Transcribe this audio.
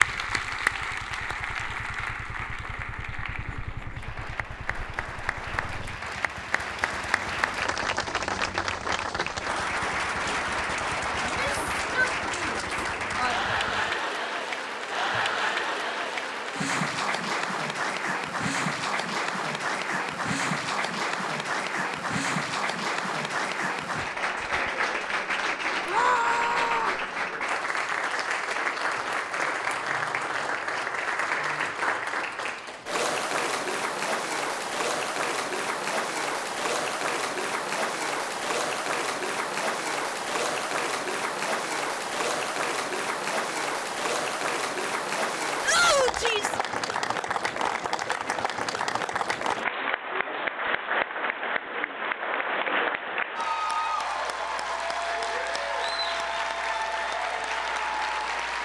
(no speech)